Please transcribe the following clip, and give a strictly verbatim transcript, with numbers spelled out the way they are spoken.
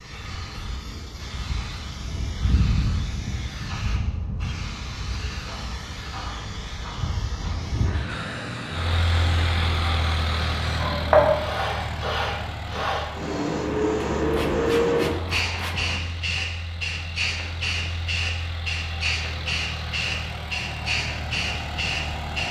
(no speech)